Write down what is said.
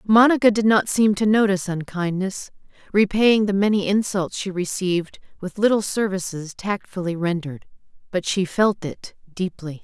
Monica did not seem to notice unkindness, repaying the many insults she received with little services tactfully rendered, but she felt it deeply.